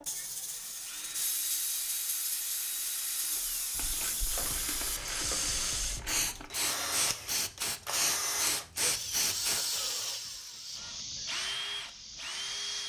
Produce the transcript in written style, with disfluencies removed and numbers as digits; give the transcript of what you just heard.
(no speech)